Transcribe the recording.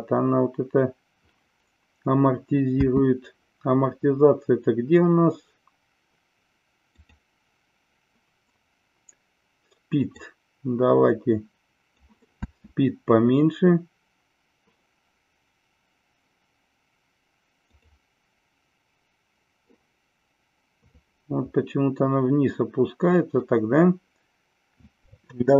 Она вот это амортизирует. Амортизация это где у нас? Speed. Давайте speed поменьше. Вот почему-то она вниз опускается тогда.